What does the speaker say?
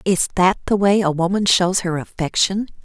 Is that the way a woman shows her affection?